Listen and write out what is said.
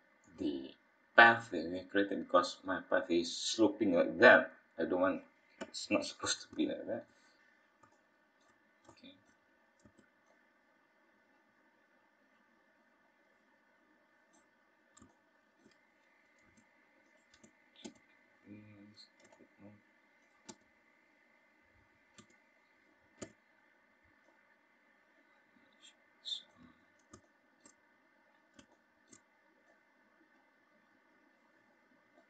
the path created, because my path is sloping like that. I don't want, it's not supposed to be like that. Okay.